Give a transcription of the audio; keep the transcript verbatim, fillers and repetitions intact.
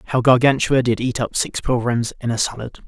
How Gargantua did eat up six pilgrims in a salad.